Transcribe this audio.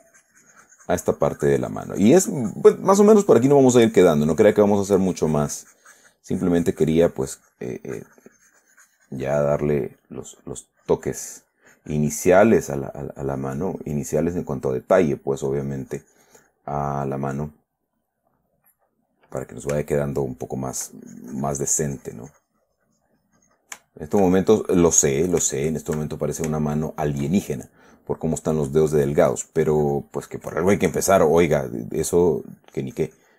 a esta parte de la mano. Y es, pues, más o menos por aquí nos vamos a ir quedando. No crea que vamos a hacer mucho más. Simplemente quería, pues, ya darle los toques iniciales a la mano. Iniciales en cuanto a detalle, pues, obviamente, a la mano. Para que nos vaya quedando un poco más decente, ¿no? En estos momentos, lo sé, en este momento parece una mano alienígena, por cómo están los dedos de delgados, pero pues que por algo hay que empezar, oiga, eso que ni qué,